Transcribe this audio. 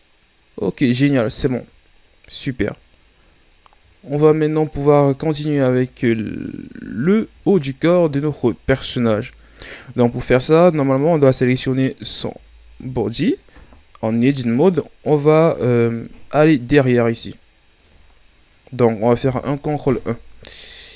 Ok, génial, c'est bon. Super. On va maintenant pouvoir continuer avec le haut du corps de notre personnage. Donc pour faire ça, normalement on doit sélectionner son body. En edit mode, on va aller derrière ici. Donc on va faire un CTRL 1.